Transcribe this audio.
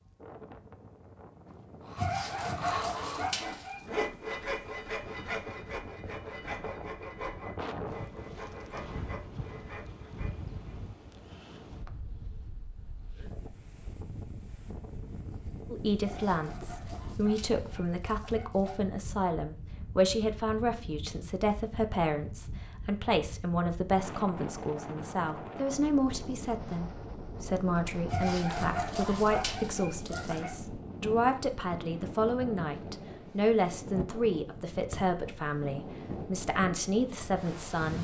Edith Lance, whom he took from the Catholic Orphan Asylum, where she had found refuge since the death of her parents, and placed in one of the best convent schools in the south. "There is no more to be said, then," said Marjorie, and leaned back with a white, exhausted face. Arrived at Padley the following night no less than 3 of the Fitzherbert family: Mr. Anthony, the 7th son,